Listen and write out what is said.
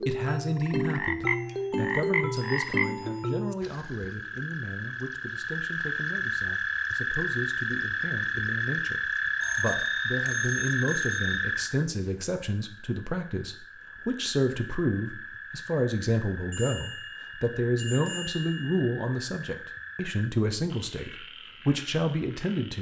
It has indeed happened that governments of this kind have generally operated in the manner which the distinction taken notice of supposes to be inherent in their nature; but there have been in most of them extensive exceptions to the practice, which serve to prove, as far as example will go, that there is no absolute rule on the subject, in relation to a single State, which shall be attended to